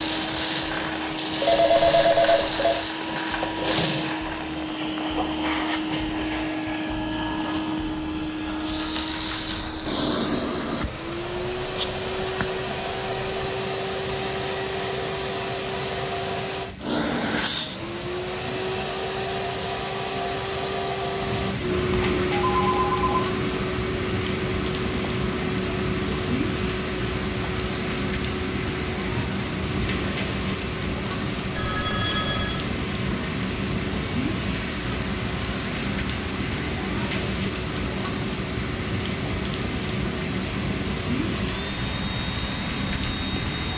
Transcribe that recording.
(no speech)